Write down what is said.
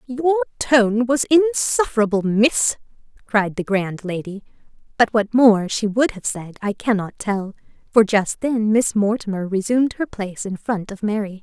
"Your tone was insufferable, miss," cried the grand lady. But what more she would have said I cannot tell, for just then Miss Mortimer resumed her place in front of Mary.